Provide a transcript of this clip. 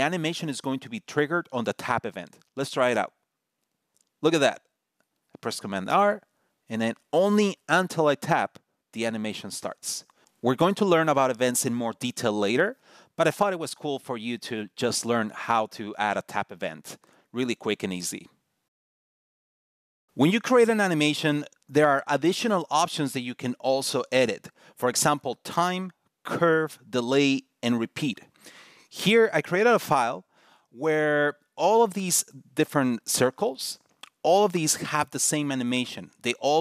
animation is going to be triggered on the tap event. Let's try it out. Look at that. I press Command R, and then only until I tap, the animation starts. We're going to learn about events in more detail later, but I thought it was cool for you to just learn how to add a tap event really quick and easy. When you create an animation, there are additional options that you can also edit. For example, time, curve, delay, and repeat. Here, I created a file where all of these different circles, all of these have the same animation. They all